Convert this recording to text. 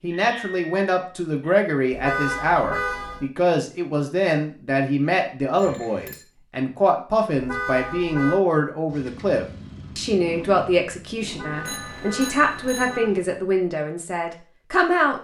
He naturally went up to the Gregory at this hour, because it was then that he met the other boys, and caught Puffins by being lowered over the cliff. She knew dwelt the executioner, and she tapped with her fingers at the window and said, "Come out!